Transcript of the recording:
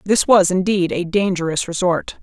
This was indeed a dangerous resort.